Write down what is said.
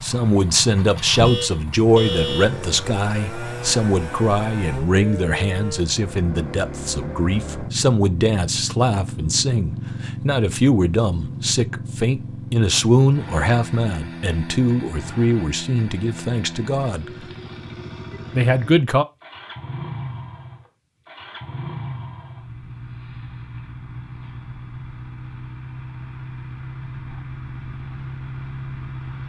Some would send up shouts of joy that rent the sky. Some would cry and wring their hands as if in the depths of grief. Some would dance, laugh, and sing. Not a few were dumb, sick, faint, in a swoon, or half mad, and 2 or 3 were seen to give thanks to God. They had good